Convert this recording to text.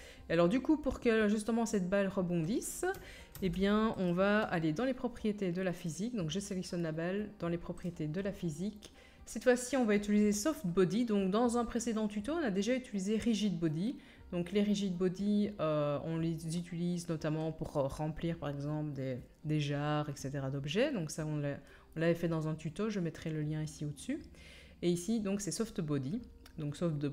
Et alors du coup, pour que justement cette balle rebondisse, eh bien on va aller dans les propriétés de la physique. Donc je sélectionne la balle dans les propriétés de la physique. Cette fois-ci, on va utiliser Soft Body. Donc dans un précédent tuto, on a déjà utilisé Rigid Body. Donc les Rigid Body, on les utilise notamment pour remplir par exemple des jarres, etc. d'objets. Donc ça, on l'avait fait dans un tuto, je mettrai le lien ici au-dessus. Et ici, donc c'est Soft Body. Donc Soft